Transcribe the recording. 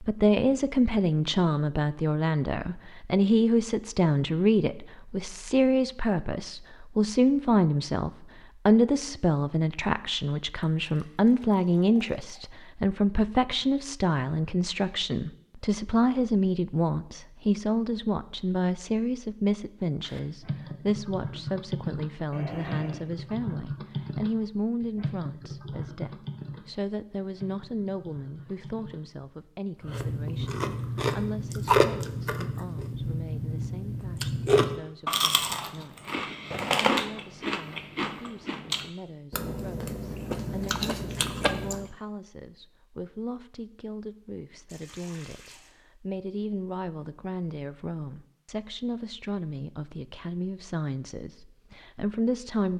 But there is a compelling charm about the Orlando, and he who sits down to read it with serious purpose will soon find himself under the spell of an attraction which comes from unflagging interest and from perfection of style and construction. To supply his immediate wants, he sold his watch, and by a series of misadventures, this watch subsequently fell into the hands of his family, and he was mourned in France as dead, so that there was not a nobleman who thought himself of any consideration, unless his clothes and arms were made in the same fashion as those of French knights. And on the other side, he received the meadows and groves, and magnificent and royal palaces, with lofty gilded roofs that adorned it, made it even rival the grandeur of Rome. Section of Astronomy of the Academy of Sciences. And from this time